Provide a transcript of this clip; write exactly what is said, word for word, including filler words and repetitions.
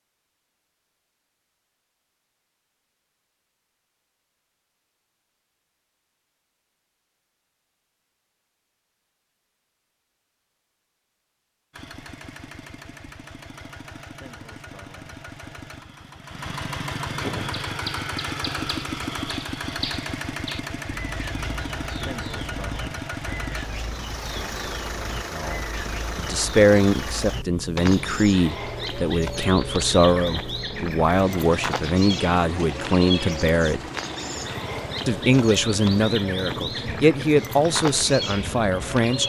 Despairing acceptance of any creed that would account for sorrow, the wild worship of any god who had claimed to bear it. English was another miracle, yet he had also set on fire France,